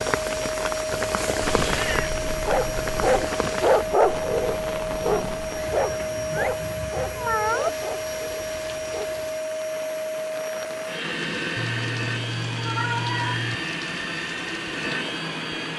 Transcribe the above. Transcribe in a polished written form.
(no speech)